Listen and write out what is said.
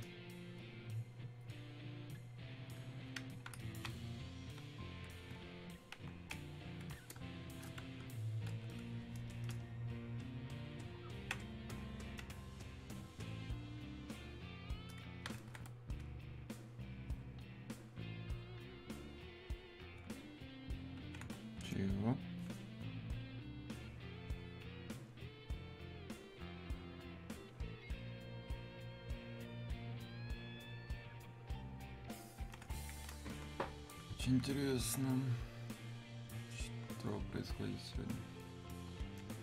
15、Очень интересно, что происходит сегодня.